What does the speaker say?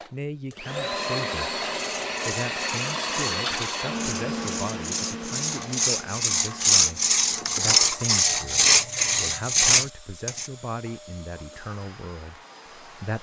Nay, ye cannot save it. For that same Spirit which doth possess your bodies at the time that ye go out of this life, that same Spirit will have power to possess your body in that eternal world. That